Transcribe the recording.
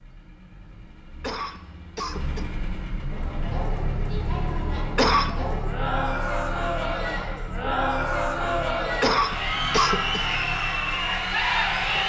(no speech)